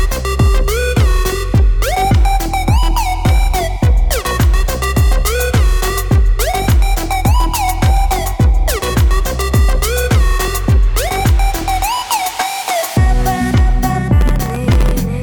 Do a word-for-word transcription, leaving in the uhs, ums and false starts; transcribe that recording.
(no speech)